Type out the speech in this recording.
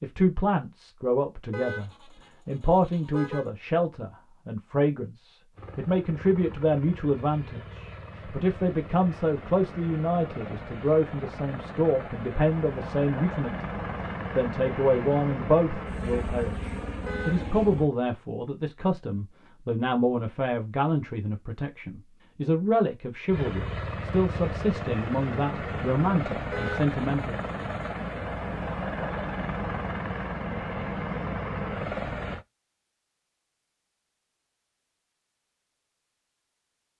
If two plants grow up together, imparting to each other shelter and fragrance, it may contribute to their mutual advantage. But if they become so closely united as to grow from the same stalk and depend on the same nutriment, then take away one and both will perish. It is probable, therefore, that this custom, though now more an affair of gallantry than of protection, is a relic of chivalry, still subsisting among that romantic and sentimental.